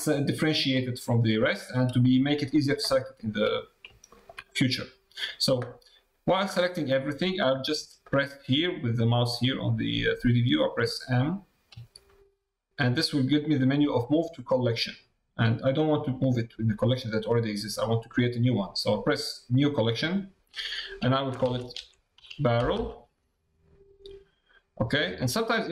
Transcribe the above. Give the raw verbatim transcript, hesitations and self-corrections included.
differentiated from the rest and to be make it easier to select it in the future. So while selecting everything, I'll just press here with the mouse here on the uh, three D view. I'll press M, and this will give me the menu of move to collection. And I don't want to move it in the collection that already exists. I want to create a new one. So I'll press new collection, and I will call it barrel. Okay, and sometimes